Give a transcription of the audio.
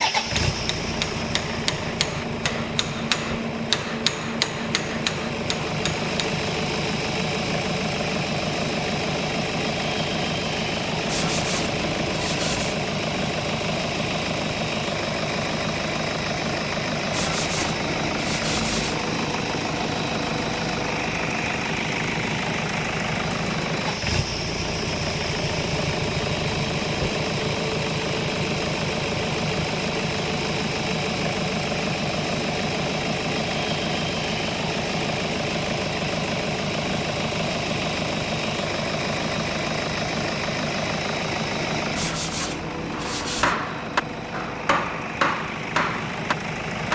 (no speech)